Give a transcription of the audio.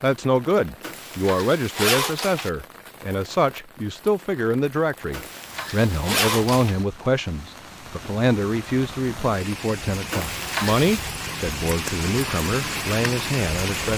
That's no good. You are registered as a censor, and as such, you still figure in the directory. Rehnhelm overwhelmed him with questions, but Philander refused to reply before 10 o'clock. Money? Said Borg to the newcomer, laying his hand on his breastplate.